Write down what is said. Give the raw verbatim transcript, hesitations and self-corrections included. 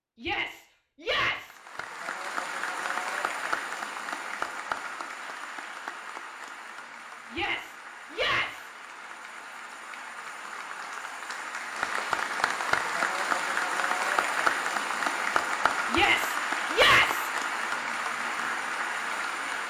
Yes! Yes! Yes! Yes! Yes! Yes!